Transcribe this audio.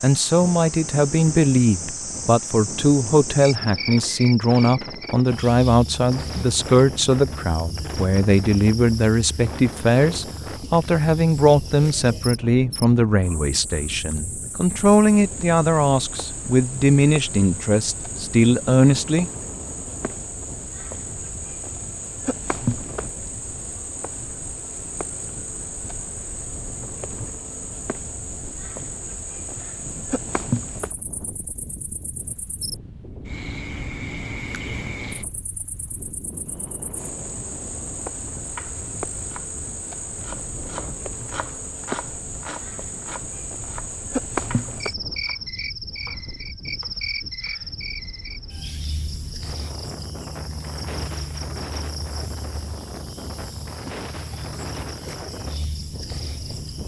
And so might it have been believed, but for 2 hotel hackneys seen drawn up on the drive outside the skirts of the crowd, where they delivered their respective fares after having brought them separately from the railway station. Controlling it, the other asks, with diminished interest, still earnestly,